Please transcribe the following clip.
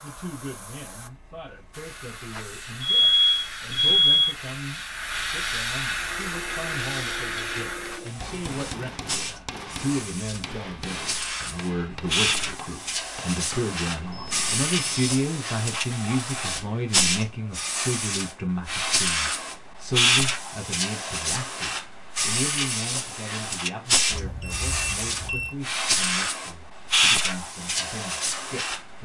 The two good men thought at first that they were in debt, and told them to come sit down, see what fine homes they could get, and see what rent they had. Two of the men joined in were the worship group and the program. In other studios, I had seen music employed in the making of soberly dramatic scenes, solely as a means for the actors, enabling them to get into the atmosphere of their work more quickly and more fully to the constant skip.